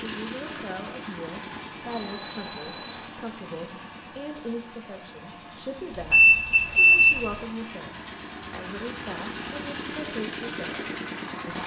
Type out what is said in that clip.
The usual style of meal, that is, purpose, comfortable, and in its perfection, should be that to which you welcome your friends, as little staff and with a grateful thanks.